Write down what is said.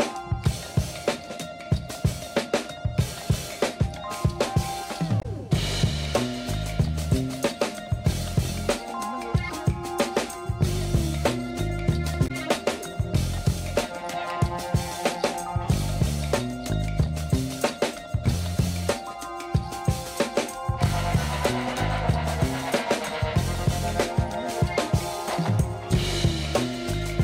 (no speech)